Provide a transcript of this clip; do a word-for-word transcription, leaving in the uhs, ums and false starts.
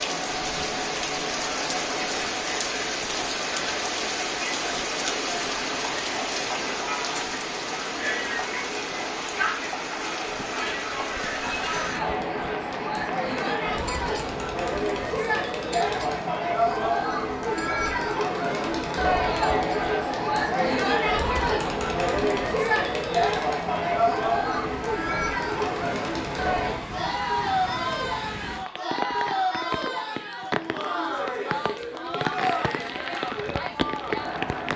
(no speech)